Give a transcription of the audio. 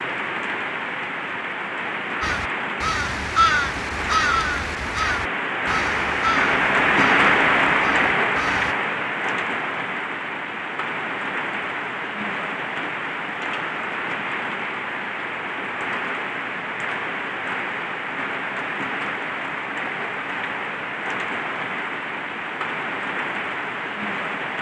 (no speech)